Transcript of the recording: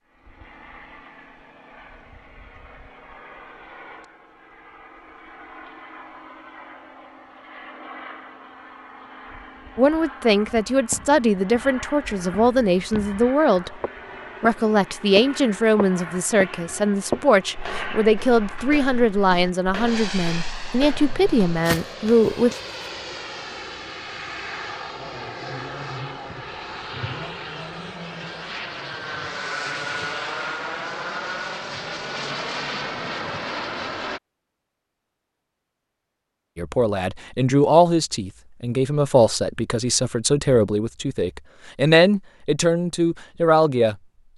One would think that you had studied the different tortures of all the nations of the world. Recollect the ancient Romans of the circus and the sport where they killed 300 lions and 100 men, and yet you pity a man who, with... Your poor lad, and drew all his teeth, and gave him a false set because he suffered so terribly with toothache. And then it turned to neuralgia,